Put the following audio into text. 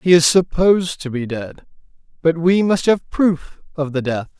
He is supposed to be dead, but we must have proof of the death.